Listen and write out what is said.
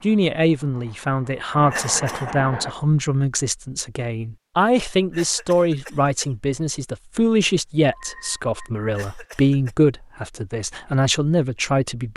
Junior Avonlea found it hard to settle down to humdrum existence again. I think this story writing business is the foolishest yet, scoffed Marilla, being good after this, and I shall never try to be